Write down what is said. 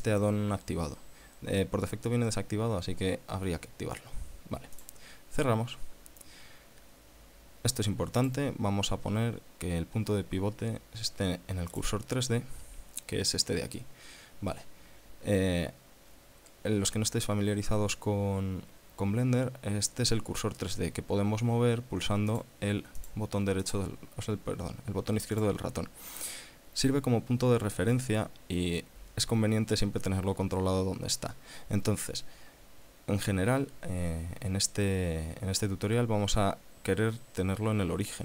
este addon activado. Por defecto viene desactivado, así que habría que activarlo. Vale, cerramos. Esto es importante, vamos a poner que el punto de pivote esté en el cursor 3D, que es este de aquí. Vale, los que no estéis familiarizados con Blender, este es el cursor 3D que podemos mover pulsando el botón derecho el botón izquierdo del ratón. Sirve como punto de referencia y es conveniente siempre tenerlo controlado donde está. Entonces, en general, en este tutorial vamos a querer tenerlo en el origen,